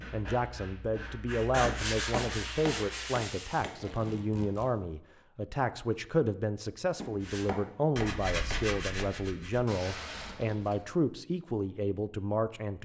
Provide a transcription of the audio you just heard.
and Jackson begged to be allowed to make one of his favorite flank attacks upon the Union army, attacks which could have been successfully delivered only by a skilled and resolute general, and by troops equally able to march and